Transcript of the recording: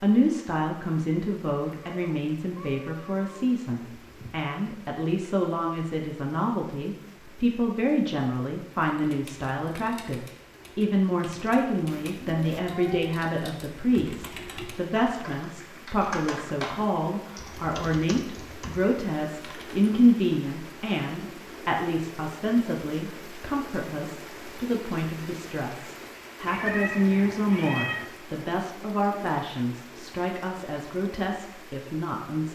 A new style comes into vogue and remains in favor for a season, and, at least so long as it is a novelty, people very generally find the new style attractive. Even more strikingly than the everyday habit of the priest, the vestments, properly so called, are ornate, grotesque, inconvenient, and, at least ostensibly, comfortless to the point of distress. Half a dozen years or more, the best of our fashions strike us as grotesque, if not unsightly.